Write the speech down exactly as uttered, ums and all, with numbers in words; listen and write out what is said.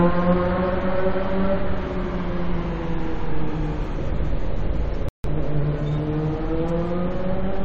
(no speech)